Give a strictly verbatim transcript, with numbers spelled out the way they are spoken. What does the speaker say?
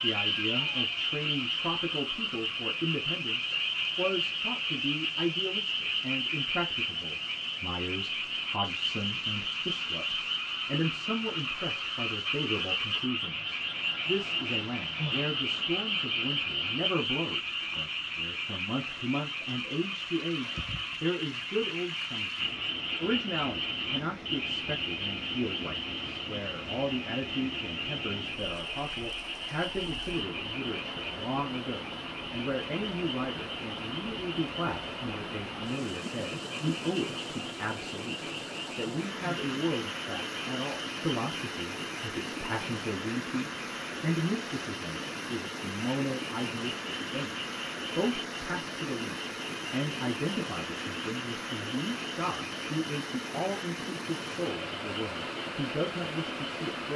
The idea of training tropical people for independence was thought to be idealistic and impracticable. Myers, Hodgson, and Hislop, and am somewhat impressed by their favorable conclusions. This is a land where the storms of winter never blow, but where from month to month and age to age, there is good old sunshine. Originality cannot be expected in fields like this, where all the attitudes and tempers that are possible have been exhibited in literature long ago, and where any new writer can immediately be classed under a familiar head. We owe it to the absolute that we have a world of fact at all. Philosophy, with its passion for unity, and mysticism, with its mono-idealistic bent, both pass to the limit, and identify the system with a unique God who is the all-inclusive soul of the world, who does not wish to see it